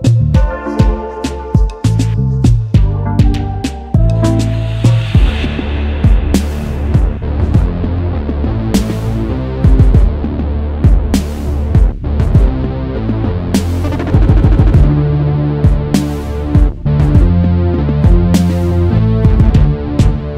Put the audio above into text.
(no speech)